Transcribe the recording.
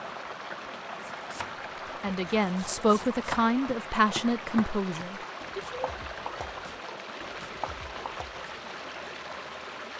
and again spoke with a kind of passionate composure.